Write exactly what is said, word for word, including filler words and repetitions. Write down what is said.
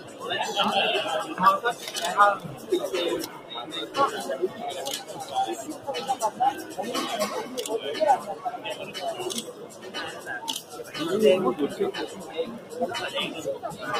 (no speech)